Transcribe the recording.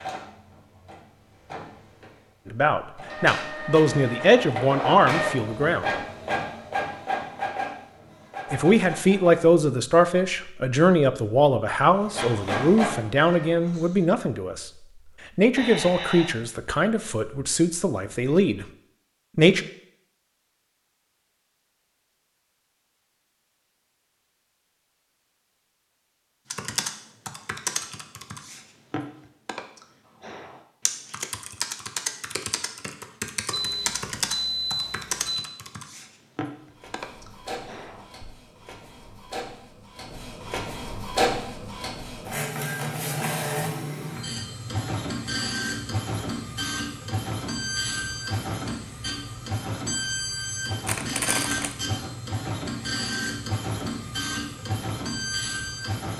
About. Now, those near the edge of one arm feel the ground. If we had feet like those of the starfish, a journey up the wall of a house, over the roof, and down again would be nothing to us. Nature gives all creatures the kind of foot which suits the life they lead. Nature